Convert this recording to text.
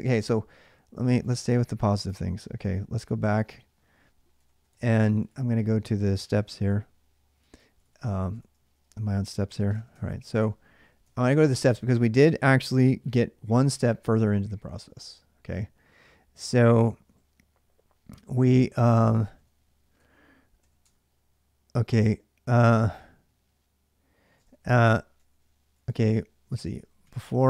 Okay, so let's stay with the positive things. Okay, let's go back, and I'm going to go to the steps here. Am I on steps here? All right, so I'm going to go to the steps because we did actually get one step further into the process. Okay, so we okay, let's see. Before